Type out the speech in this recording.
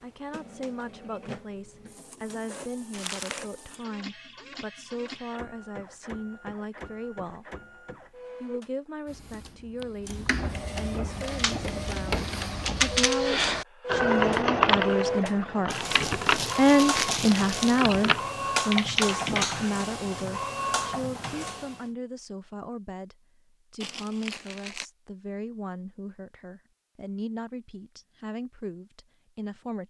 I cannot say much about the place, as I have been here but a short time, but so far as I have seen, I like very well. You will give my respect to your lady, and Mr. and Mrs. Brown, whose knowledge she never harbors in her heart. And in half an hour, when she has thought the matter over, she will creep from under the sofa or bed to fondly caress the very one who hurt her, and need not repeat, having proved, in a former